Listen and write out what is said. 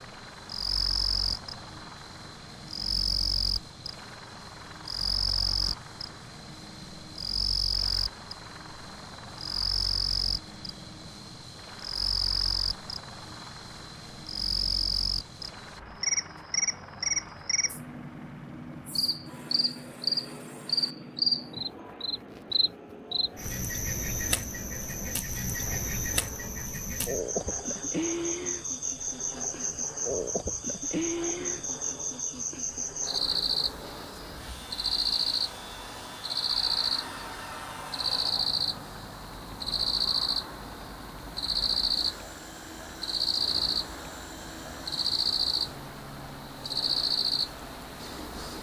(no speech)